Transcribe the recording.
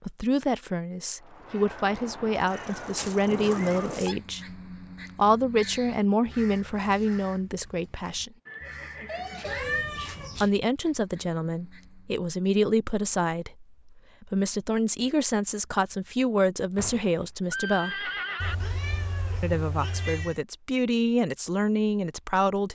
but through that furnace he would fight his way out into the serenity of middle age, all the richer and more human for having known this great passion. On the entrance of the gentleman, it was immediately put aside, but Mr. Thornton's eager senses caught some few words of Mr. Hales to Mr. Bell. Of Oxford, with its beauty and its learning and its proud old